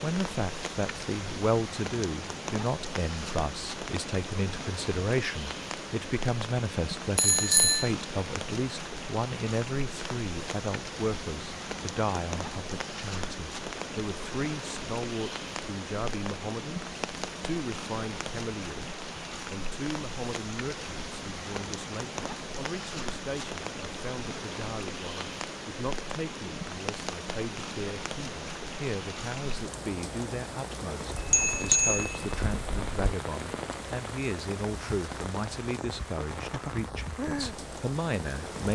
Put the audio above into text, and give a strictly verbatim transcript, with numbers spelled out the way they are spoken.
When the fact that the well-to-do do not end thus is taken into consideration, it becomes manifest that it is the fate of at least one in every three adult workers to die on public charity. There were three stalwart Punjabi Mohammedans, two refined Cameleers, and two Mohammedan merchants who joined us later. On reaching the station, I found that the Dari wala would not take me unless I paid the fare here. Here the powers that be do their utmost to discourage the tramp and vagabond, and he is in all truth a mightily discouraged creature. A miner may